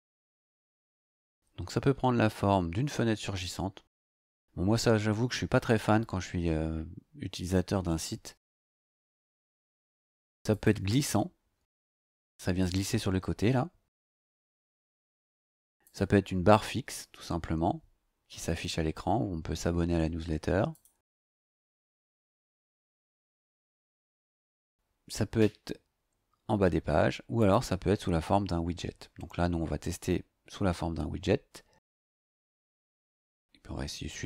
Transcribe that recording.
Donc ça peut prendre la forme d'une fenêtre surgissante. Bon, moi ça, j'avoue que je suis pas très fan quand je suis utilisateur d'un site. Ça peut être glissant. Ça vient se glisser sur le côté là. Ça peut être une barre fixe, tout simplement, qui s'affiche à l'écran, où on peut s'abonner à la newsletter. Ça peut être en bas des pages, ou alors ça peut être sous la forme d'un widget. Donc là, nous, on va tester sous la forme d'un widget. Et puis on va essayer